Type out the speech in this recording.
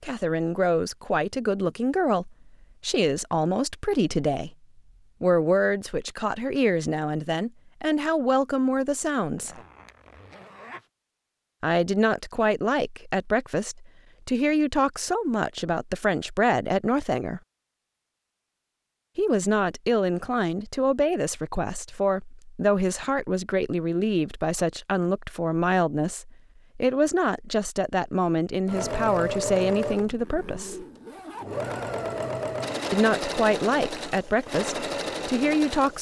Catherine grows quite a good-looking girl. She is almost pretty today," were words which caught her ears now and then, and how welcome were the sounds. "I did not quite like, at breakfast, to hear you talk so much about the French bread at Northanger." He was not ill-inclined to obey this request, for, though his heart was greatly relieved by such unlooked-for mildness, it was not just at that moment in his power to say anything to the purpose. "Did not quite like, at breakfast, to hear you talk